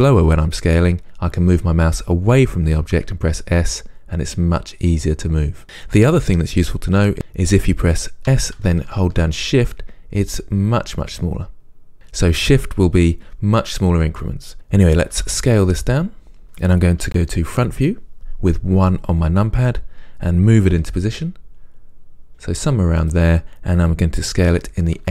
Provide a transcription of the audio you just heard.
slower when I'm scaling, I can move my mouse away from the object and press S, and it's much easier to move. The other thing that's useful to know is if you press S then hold down Shift, it's much smaller. So Shift will be much smaller increments. Anyway, let's scale this down, and I'm going to go to front view with 1 on my numpad and move it into position. So somewhere around there, and I'm going to scale it in the